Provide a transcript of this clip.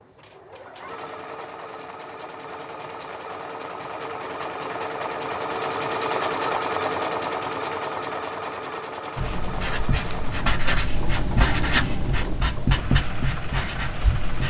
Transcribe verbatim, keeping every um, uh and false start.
(no speech)